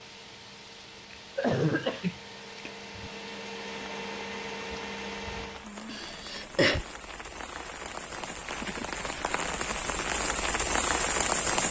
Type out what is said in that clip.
(no speech)